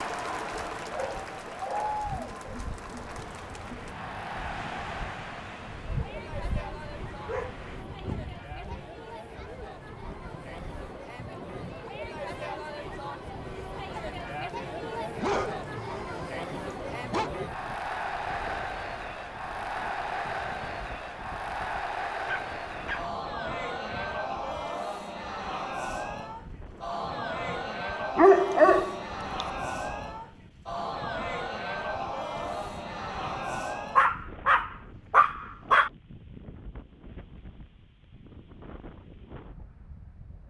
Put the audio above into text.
(no speech)